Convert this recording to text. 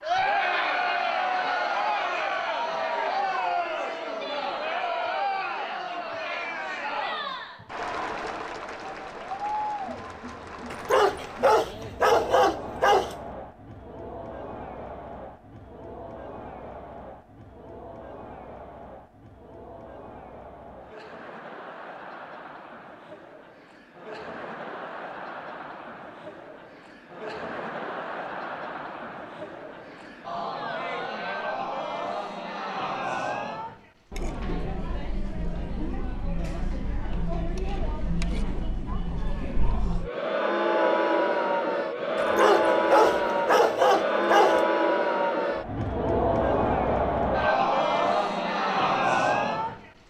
(no speech)